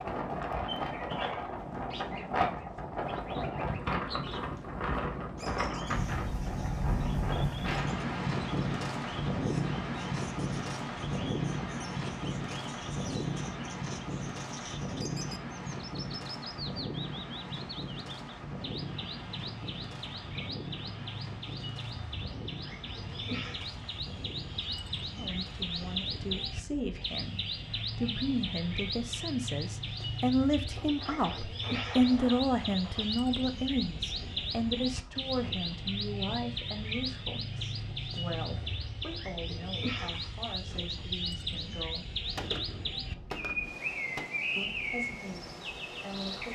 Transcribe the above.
Save him, to bring him to his senses, and lift him up, and draw him to nobler aims, and restore him to new life and usefulness. Well, we all know how far such dreams can go. Don't hesitate, and